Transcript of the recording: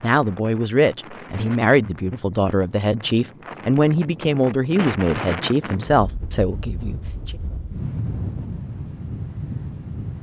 Now the boy was rich, and he married the beautiful daughter of the head chief, and when he became older he was made head chief himself. So I will give you